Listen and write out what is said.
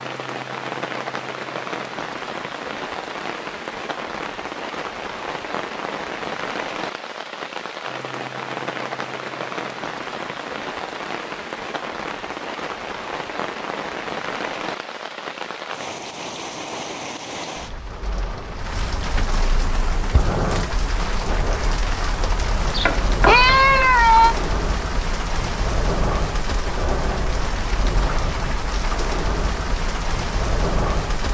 (no speech)